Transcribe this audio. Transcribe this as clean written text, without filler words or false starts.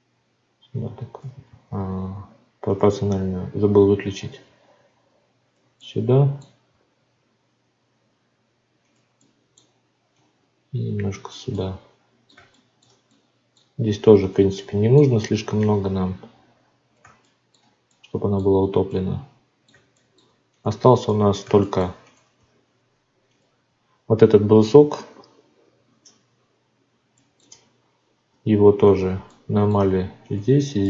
Пропорционально забыл выключить. Сюда. И немножко сюда. Здесь тоже, в принципе, не нужно слишком много нам, чтобы она была утоплена. Остался у нас только вот этот брусок. Его тоже на эмали здесь и